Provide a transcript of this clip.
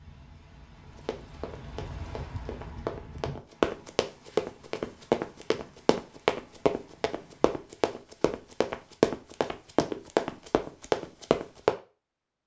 (no speech)